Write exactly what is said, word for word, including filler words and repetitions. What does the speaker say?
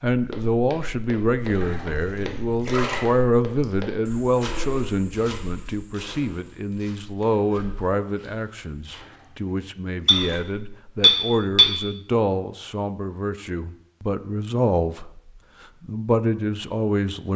and though all should be regular there, it will require a vivid and well-chosen judgment to perceive it in these low and private actions, to which may be added that order is a dull, sombre virtue, but resolve, but it is always learned.